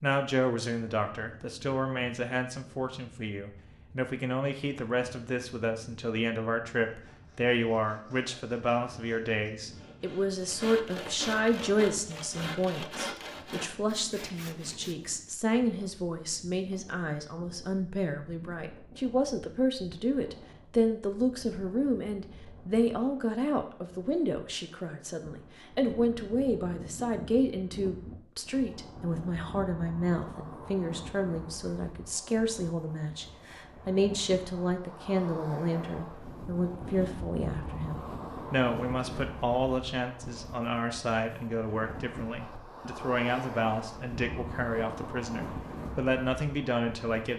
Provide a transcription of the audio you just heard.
"Now, Joe," resumed the doctor, "there still remains a handsome fortune for you, and if we can only keep the rest of this with us until the end of our trip, there you are, rich for the balance of your days." It was a sort of shy joyousness and buoyance, which flushed the tan of his cheeks, sang in his voice, made his eyes almost unbearably bright. She wasn't the person to do it. Then the looks of her room, and they all got out of the window, she cried suddenly, and went away by the side gate into street. And with my heart in my mouth and fingers trembling so that I could scarcely hold a match, I made shift to light the candle in the lantern and looked fearfully after him. "No, we must put all the chances on our side and go to work differently, to throwing out the ballast, and Dick will carry off the prisoner. But let nothing be done until I get